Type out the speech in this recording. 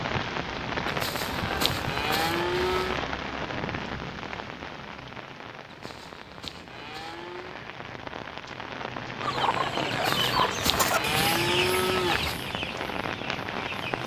(no speech)